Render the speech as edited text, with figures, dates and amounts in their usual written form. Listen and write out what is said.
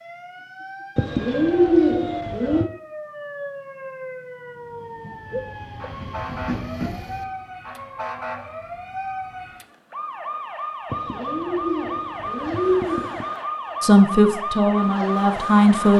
Some fifth toe on my left hind foot.